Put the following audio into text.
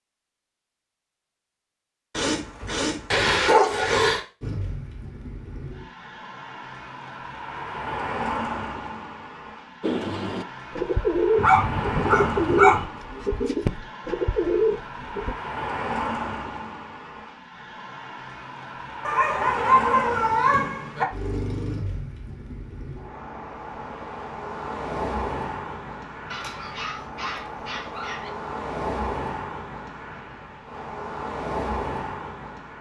(no speech)